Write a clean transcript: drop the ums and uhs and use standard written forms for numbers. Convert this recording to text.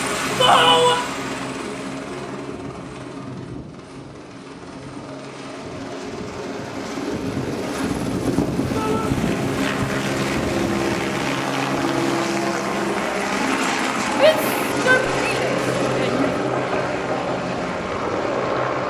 No!